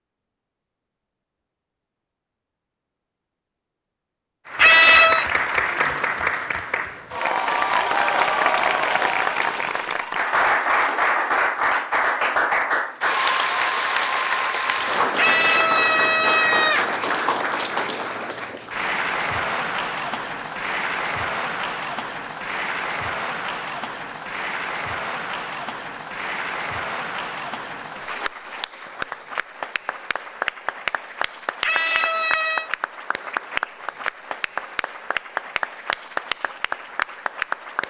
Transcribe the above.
(no speech)